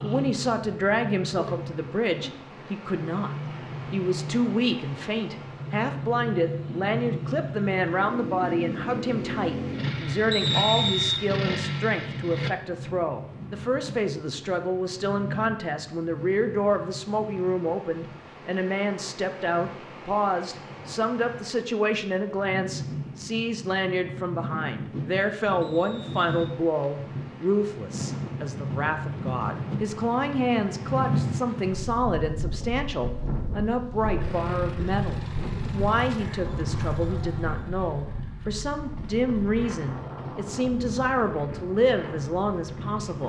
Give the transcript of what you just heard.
When he sought to drag himself up to the bridge, he could not. He was too weak and faint. Half blinded, Lanyard clipped the man round the body and hugged him tight, exerting all his skill and strength to effect a throw. The first phase of the struggle was still in contest when the rear door of the smoking room opened and a man stepped out, paused, summed up the situation in a glance, seized Lanyard from behind. There fell one final blow, ruthless as the wrath of God. His clawing hands clutched something solid and substantial, an upright bar of metal. Why he took this trouble he did not know. For some dim reason, it seemed desirable to live as long as possible.